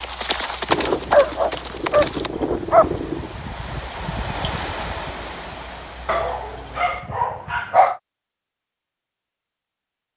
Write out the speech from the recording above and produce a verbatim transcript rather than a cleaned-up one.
(no speech)